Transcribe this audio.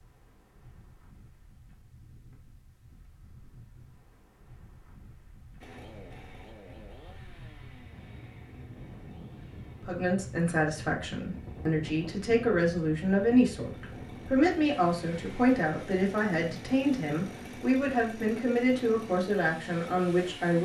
Repugnance and satisfaction, energy to take a resolution of any sort. Permit me also to point out that if I had detained him, we would have been committed to a course of action on which I